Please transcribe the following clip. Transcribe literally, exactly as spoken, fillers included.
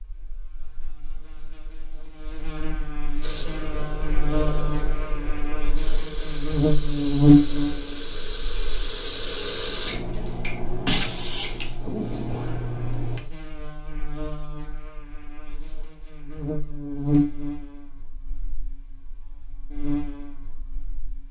(no speech)